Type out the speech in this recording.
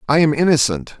I am innocent.